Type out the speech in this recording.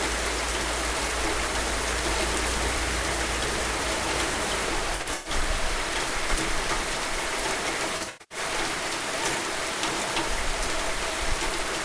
(no speech)